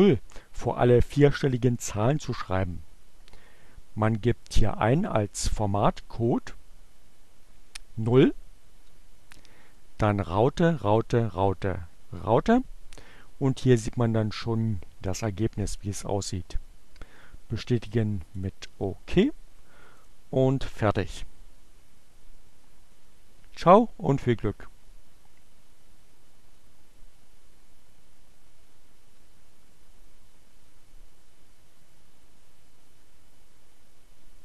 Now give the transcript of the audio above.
0 vor alle vierstelligen Zahlen zu schreiben. Man gibt hier ein als Formatcode 0, dann Raute, Raute, Raute, Raute und hier sieht man dann schon das Ergebnis, wie es aussieht. Bestätigen mit OK und fertig. Ciao und viel Glück!